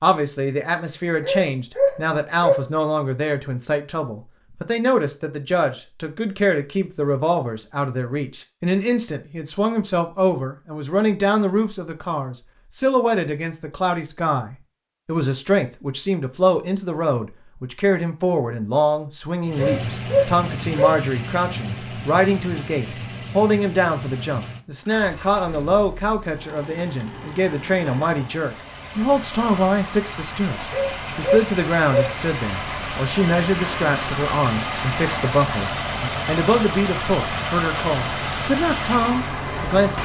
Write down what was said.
Obviously the atmosphere had changed, now that Alf was no longer there to incite trouble, but they noticed that the Judge took good care to keep the revolvers out of their reach. In an instant he had swung himself over and was running down the roofs of the cars, silhouetted against the cloudy sky. It was a strength which seemed to flow into the road which carried him forward in long, swinging leaps. Tom could see Marjorie crouching, riding to his gait, holding him down for the jump. The snag caught on the low cowcatcher of the engine and gave the train a mighty jerk. "You hold Star while I fix the stirrups." He slid to the ground and stood there, while she measured the straps with her arms and fixed the buckle, and above the beat of hoofs heard her call, "Good luck, Tom." He glanced